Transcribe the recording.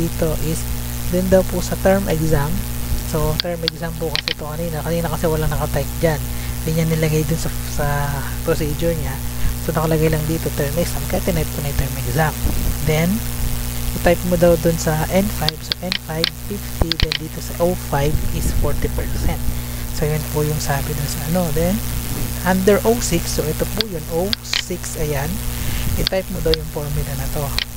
dito is dun daw po sa term exam. So term exam po kasi ito kanina kasi walang nakatype dyan, hindi niya nilagay dun sa procedure niya. So nakalagay lang dito term exam, kaya tinype ko na yung term exam. Then i-type mo daw dun sa N5, so N5 50, then dito sa O5 is 40%. So yun po yung sabi dun sa then under O6, so ito po yun O6, ayan, i-type mo daw yung formula na to.